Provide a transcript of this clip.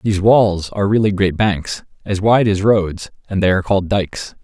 These walls are really great banks, as wide as roads, and they are called dikes.